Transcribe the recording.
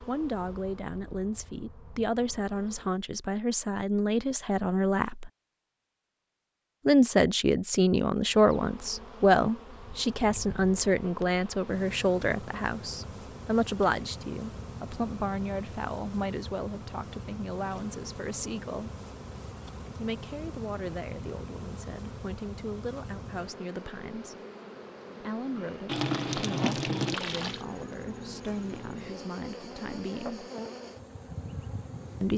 One dog lay down at Lynn's feet, the other sat on his haunches by her side and laid his head on her lap. Lynn said she had seen you on the shore once. Well, she cast an uncertain glance over her shoulder at the house. I'm much obliged to you. A plump barnyard fowl might as well have talked of making allowances for a seagull. You may carry the water there, the old woman said, pointing to a little outhouse near the pines. Alan wrote it, and left Lynn Oliver sternly out of his mind for the time being.